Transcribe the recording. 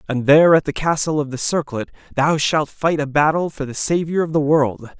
And there at the castle of the circlet thou shalt fight a battle for the Saviour of the world,